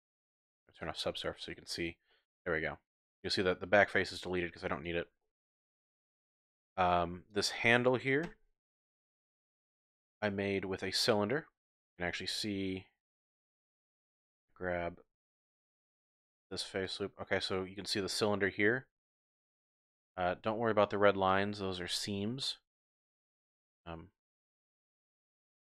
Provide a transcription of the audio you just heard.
I'll turn off subsurf so you can see. There we go. You'll see that the back face is deleted because I don't need it. This handle here I made with a cylinder. You can actually see, grab this face loop. Okay, so you can see the cylinder here. Don't worry about the red lines, those are seams.